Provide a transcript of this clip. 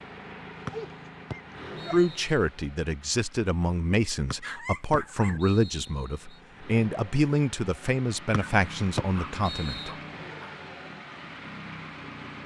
Through charity that existed among Masons apart from religious motive and appealing to the famous benefactions on the continent.